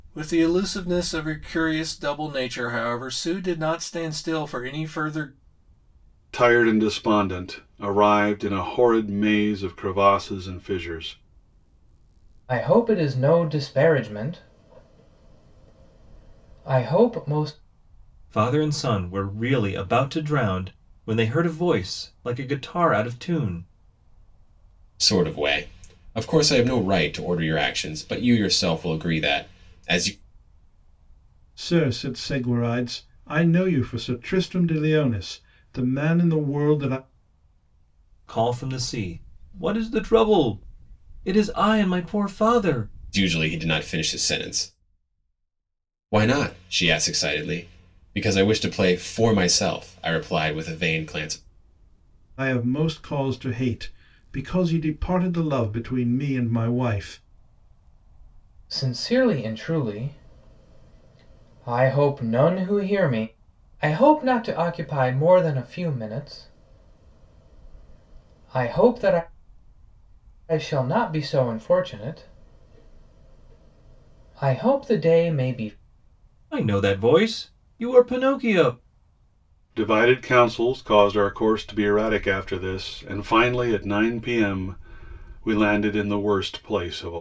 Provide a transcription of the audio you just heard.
With the elusiveness of her curious double nature, however, Sue did not stand still for any further. Tired and despondent, arrived in a horrid maze of crevasses and fissures. I hope it is no disparagement. I hope most... Father and son were really about to drown when they heard a voice like a guitar out of tune. Sort of way. Of course I have no right to order your actions, but you yourself will agree that, as you... Sir, said Segwarides, I know you for Sir Tristram de Lyonesse, the man in the world that I... Call from the sea. What is the trouble? It is I and my poor father. Usually he did not finish his sentence. Why not? She asked excitedly. Because I wish to play for myself, I replied with a vain glance. I have most cause to hate, because you departed the love between me and my wife. Sincerely and truly, I hope none who hear me. I hope not to occupy more than a few minutes. I hope that I shall not be so unfortunate. I hope the day may be... I know that voice. You are Pinocchio. Divided counsels caused our course to be erratic after this, and finally at 9 p.m. we landed in the worst place of all.